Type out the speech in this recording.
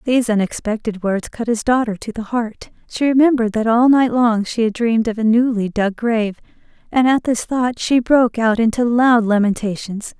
These unexpected words cut his daughter to the heart. She remembered that all night long she had dreamed of a newly dug grave, and at this thought she broke out into loud lamentations.